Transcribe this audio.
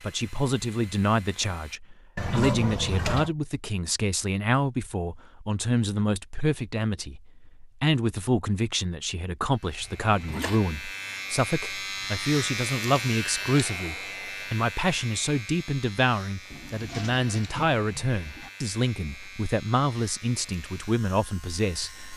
but she positively denied the charge, alleging that she had parted with the king scarcely an hour before on terms of the most perfect amity, and with the full conviction that she had accomplished the cardinal's ruin. Suffolk, I feel she doesn't love me exclusively, and my passion is so deep and devouring that it demands entire return. Mrs. Lincoln, with that marvellous instinct which women often possess,